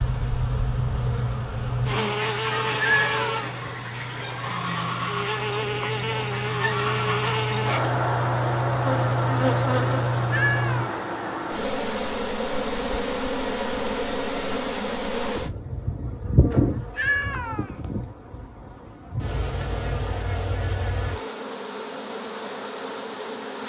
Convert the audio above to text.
(no speech)